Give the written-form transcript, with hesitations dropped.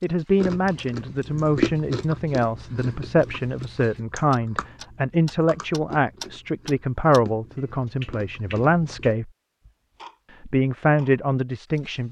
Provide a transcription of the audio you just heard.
It has been imagined that emotion is nothing else than a perception of a certain kind, an intellectual act strictly comparable to the contemplation of a landscape, being founded on the distinction